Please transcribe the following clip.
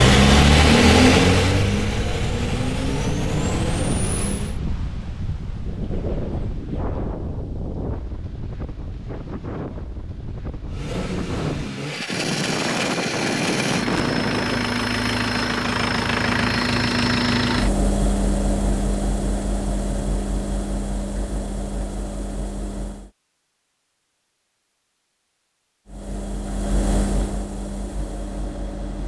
(no speech)